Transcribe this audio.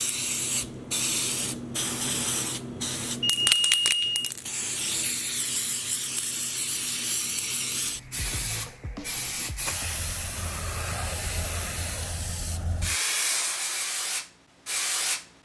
(no speech)